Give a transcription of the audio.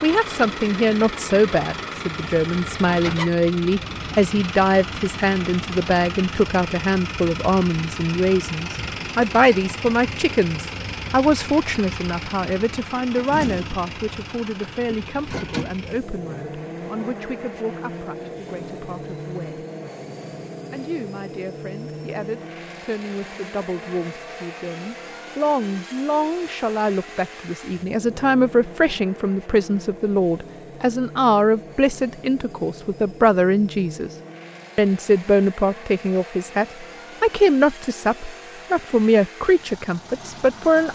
"We have something here not so bad," said the German, smiling knowingly, as he dived his hand into the bag and took out a handful of almonds and raisins. "I buy these for my chickens." I was fortunate enough, however, to find a rhino path which afforded a fairly comfortable and open road, on which we could walk upright the greater part of the way. "And you, my dear friend," he added, turning with redoubled warmth to the German, long shall I look back to this evening as a time of refreshing from the presence of the Lord, as an hour of blessed intercourse with a brother in Jesus." "Friend," said Bonaparte, taking off his hat, "I came not to sup, not for mere creature comforts, but for an